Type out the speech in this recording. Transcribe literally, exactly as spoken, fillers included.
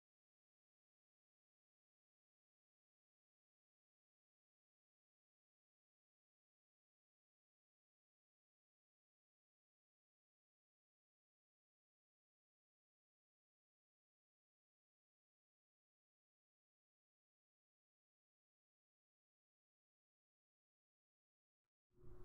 (no speech)